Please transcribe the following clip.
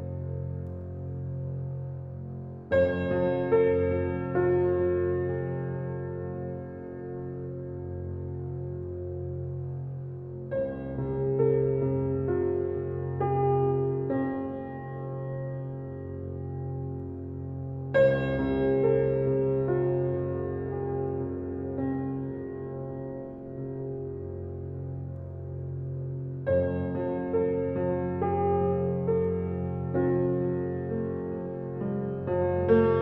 (no speech)